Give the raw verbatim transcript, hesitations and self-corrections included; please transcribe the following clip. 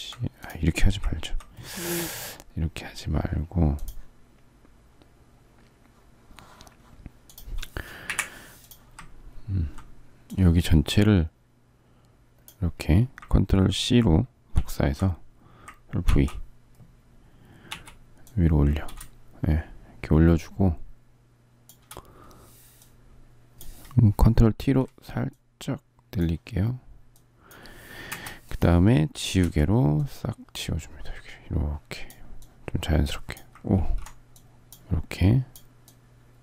아, 이렇게 하지 말죠. 이렇게 하지 말고 음, 여기 전체를 이렇게 컨트롤 C로 복사해서 V 위로 올려. 네, 이렇게 올려주고 음, 컨트롤 T로 살짝 늘릴게요. 그 다음에 지우개로 싹 지워줍니다. 이렇게 좀 자연스럽게. 오, 이렇게